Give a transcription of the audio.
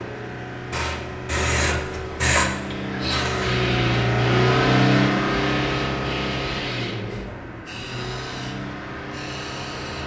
(no speech)